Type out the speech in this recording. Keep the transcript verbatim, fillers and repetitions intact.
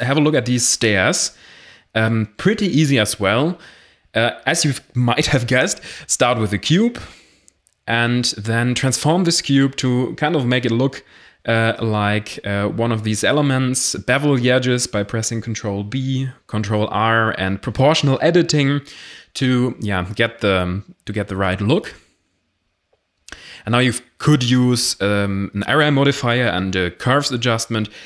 have a look at these stairs. Um, pretty easy as well. Uh, as you might have guessed, start with a cube and then transform this cube to kind of make it look uh, like uh, one of these elements. Bevel the edges by pressing Control B, Control R, and proportional editing to yeah get the to get the right look. And now you could use um, an area modifier and a curves adjustment